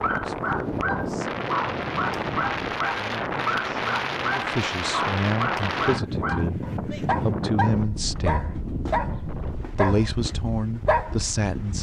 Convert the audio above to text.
Fishes swam inquisitively up to him and stared. The lace was torn, the satins